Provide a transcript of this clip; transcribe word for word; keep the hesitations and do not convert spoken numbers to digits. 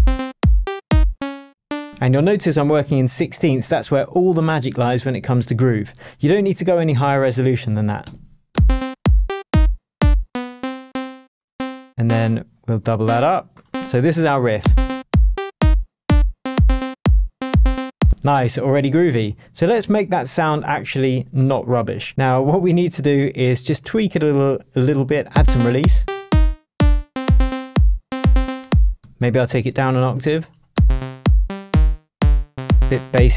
And you'll notice I'm working in sixteenths, that's where all the magic lies when it comes to groove. You don't need to go any higher resolution than that. And then we'll double that up. So this is our riff. Nice, already groovy. So let's make that sound actually not rubbish. Now what we need to do is just tweak it a little, a little bit, add some release. Maybe I'll take it down an octave. Bit bassy.